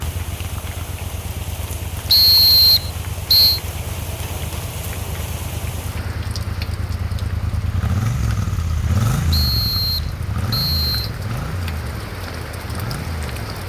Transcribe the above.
(no speech)